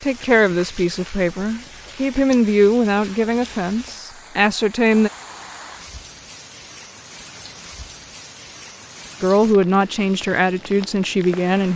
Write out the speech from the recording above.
Take care of this piece of paper. Keep him in view without giving offense. Ascertain the girl who had not changed her attitude since she began, and